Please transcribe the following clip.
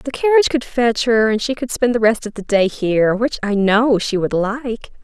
The carriage could fetch her, and she could spend the rest of the day here, which I know she would like.